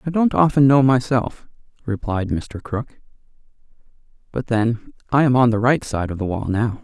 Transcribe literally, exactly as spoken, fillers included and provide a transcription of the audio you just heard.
"I don't often know myself," replied Mister Crook. "But then, I am on the right side of the wall now."